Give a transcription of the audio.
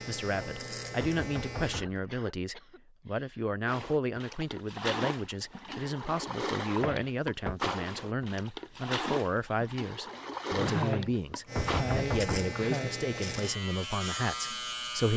Mr. Rapid, I do not mean to question your abilities, but if you are now wholly unacquainted with the dead languages it is impossible for you or any other talented man to learn them under 4 or 5 years. Those are human beings, and he had made a grave mistake in placing them upon the hats, so he